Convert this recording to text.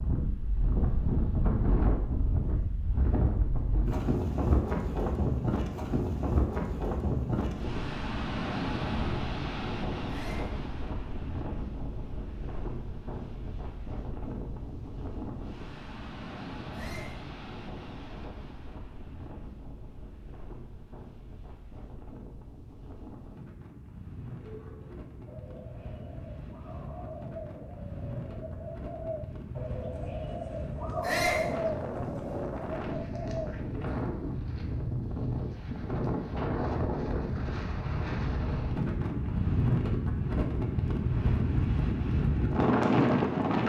(no speech)